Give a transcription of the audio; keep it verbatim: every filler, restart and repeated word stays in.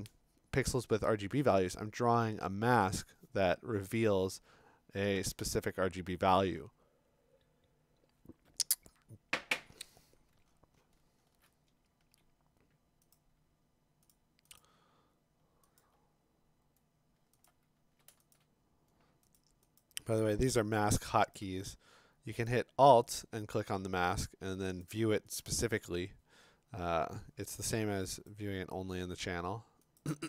pixels with R G B values, I'm drawing a mask that reveals a specific R G B value. By the way, these are mask hotkeys. You can hit Alt and click on the mask and then view it specifically. Uh, it's the same as viewing it only in the channel.